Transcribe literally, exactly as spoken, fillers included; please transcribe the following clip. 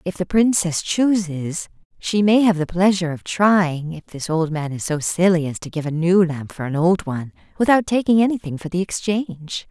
If the princess chooses, she may have the pleasure of trying if this old man is so silly as to give a new lamp for an old one, without taking anything for the exchange.